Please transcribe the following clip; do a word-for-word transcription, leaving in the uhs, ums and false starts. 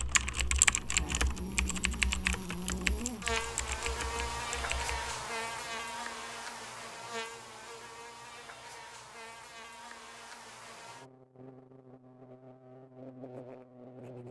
(no speech)